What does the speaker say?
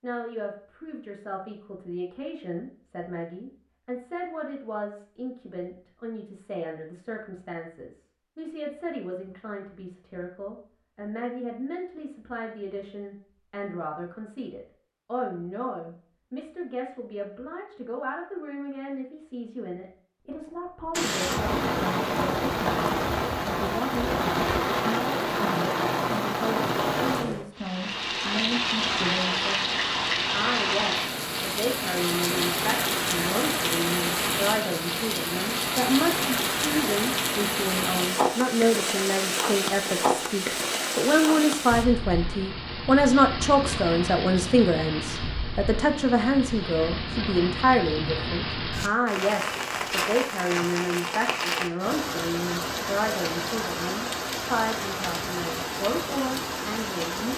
"Now you have proved yourself equal to the occasion," said Maggie, and said what it was incumbent on you to say under the circumstances. Lucy had said he was inclined to be satirical, and Maggie had mentally supplied the addition, and rather conceded. "Oh no, Mr. Guest will be obliged to go out of the room again if he sees you in it. It is not possible." Yes, but they carry me in practice and most of them, so I don't include them. That must be proven, Lucy went on, not noticing Maggie's great effort to speak. But when one is 5 and 20, one has not chalkstones at one's finger ends. At the touch of a handsome girl, she'd be entirely indifferent. "Ah, yes, but they carry me in practice in their own story, so I don't include them. 5 and 12, both or and women.